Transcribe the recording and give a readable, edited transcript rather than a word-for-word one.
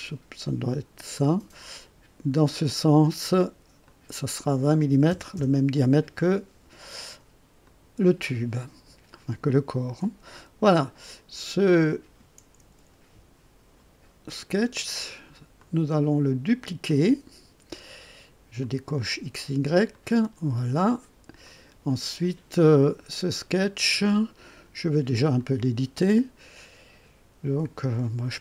Ça doit être ça. Dans ce sens, ça sera 20 mm, le même diamètre que le tube, enfin, que le corps. Voilà, ce sketch, nous allons le dupliquer. Je décoche XY, voilà. Ensuite, ce sketch, je vais déjà un peu l'éditer. Donc, moi, je